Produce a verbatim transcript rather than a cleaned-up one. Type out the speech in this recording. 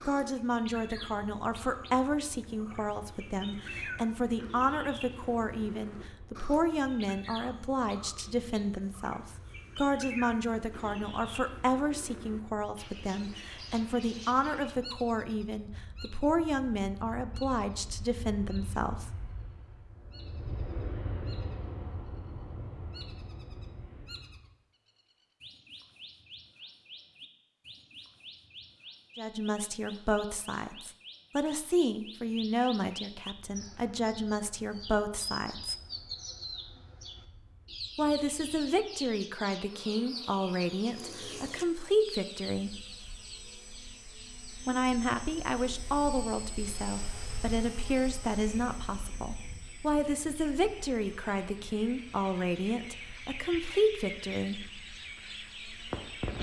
guards of Monjour the Cardinal are forever seeking quarrels with them, and for the honor of the corps even, the poor young men are obliged to defend themselves. Guards of Monjour the Cardinal are forever seeking quarrels with them, and for the honor of the corps even, the poor young men are obliged to defend themselves. Judge must hear both sides. Let us see, for you know, my dear captain, a judge must hear both sides. Why, this is a victory, cried the king, all radiant, a complete victory. When I am happy, I wish all the world to be so, but it appears that is not possible. Why, this is a victory, cried the king, all radiant, a complete victory.